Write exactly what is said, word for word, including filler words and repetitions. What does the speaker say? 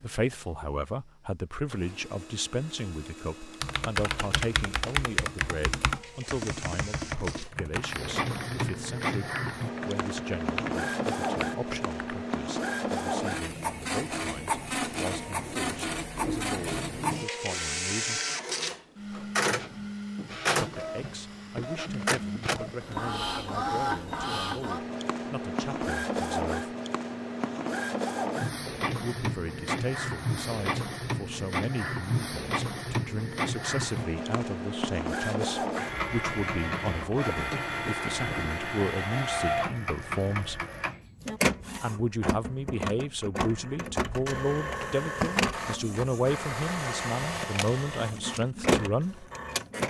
The faithful, however, had the privilege of dispensing with the cup and of partaking only of the bread until the time of Pope Gelasius in the fifth century, when this general but optional practice of receiving on the bread times was enforced as a law for the following reason. Doctor X, I wish to heaven you would recommend a librarian to my lord, not a chaplain, observe. It would be very distasteful, besides, for so many communicants to drink successively out of the same chalice, which would be unavoidable if the sacrament were administered in both forms. And would you have me behave so brutally to poor Lord Delacour as to run away from him in this manner the moment I have strength to run?